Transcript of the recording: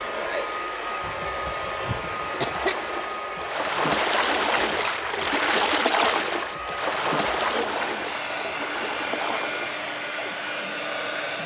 Right.